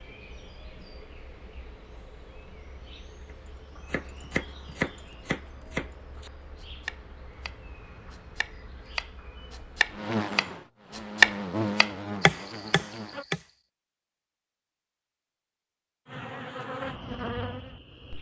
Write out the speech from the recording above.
(no speech)